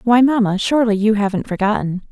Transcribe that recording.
Why, Mama, surely you haven't forgotten.